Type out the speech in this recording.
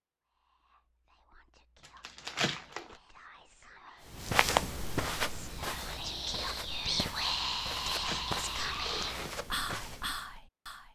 (no speech)